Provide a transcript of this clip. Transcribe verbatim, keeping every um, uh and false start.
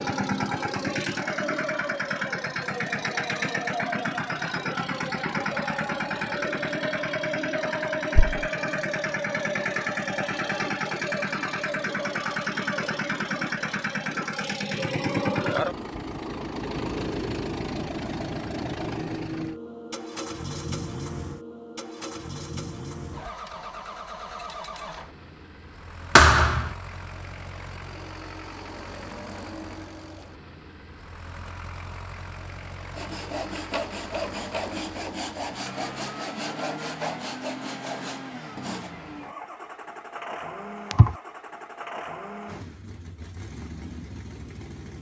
(no speech)